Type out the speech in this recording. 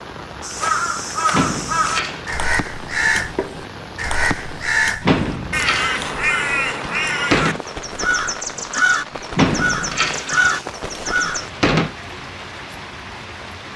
(no speech)